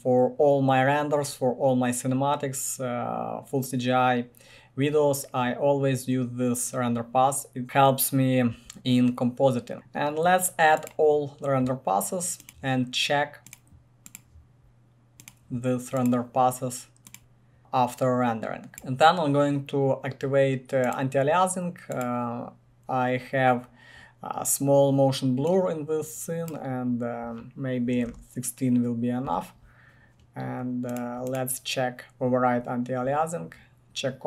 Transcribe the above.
for all my renders, for all my cinematics, full CGI videos, I always use this render pass. It helps me in compositing. And let's add all the render passes and check these render passes after rendering. And then I'm going to activate anti-aliasing. I have a small motion blur in this scene, and maybe 16 will be enough. And let's check override anti-aliasing, check